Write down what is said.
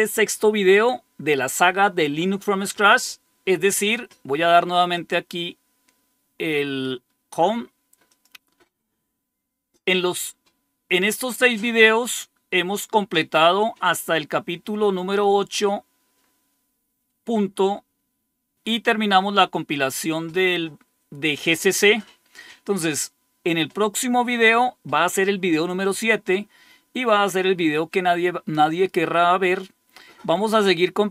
el sexto video de la saga de Linux from Scratch. Es decir, voy a dar nuevamente aquí el home. En estos 6 videos hemos completado hasta el capítulo número 8 y terminamos la compilación de GCC. Entonces, en el próximo video va a ser el video número 7 y va a ser el video que nadie querrá ver. Vamos a seguir